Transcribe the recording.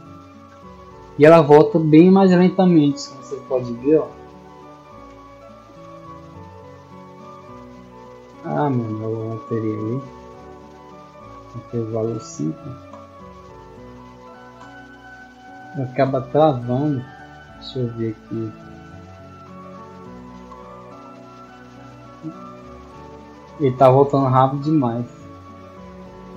E ela volta bem mais lentamente, como você pode ver, ó. Ah, mano, eu alterei ali. Intervalo 5. Acaba travando. Deixa eu ver aqui. Ele tá voltando rápido demais.